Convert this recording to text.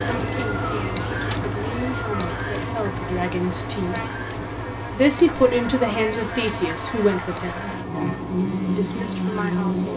the dragon's teeth. This he put into the hands of Theseus, who went with him. Dismissed from my household.